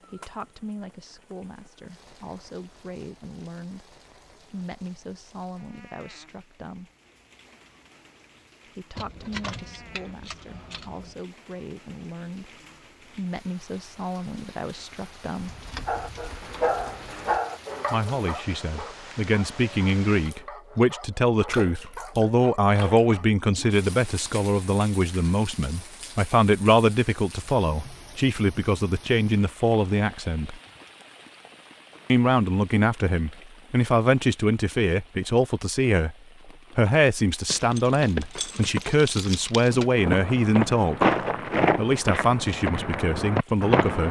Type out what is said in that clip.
He talked to me like a schoolmaster, all so grave and learned. He met me so solemnly that I was struck dumb. He talked to me like a schoolmaster, all so grave and learned. He met me so solemnly that I was struck dumb. "My Holly," she said, again speaking in Greek, which, to tell the truth, although I have always been considered a better scholar of the language than most men, I found it rather difficult to follow, chiefly because of the change in the fall of the accent. I'm round and looking after him, and if I ventures to interfere, it's awful to see her. Her hair seems to stand on end, and she curses and swears away in her heathen talk. At least I fancy she must be cursing, from the look of her.